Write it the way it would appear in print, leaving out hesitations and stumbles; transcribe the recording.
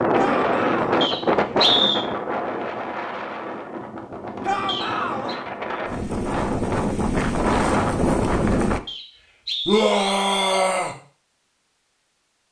(no speech)